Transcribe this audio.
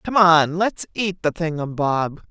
Come on, let's eat the thingamabob.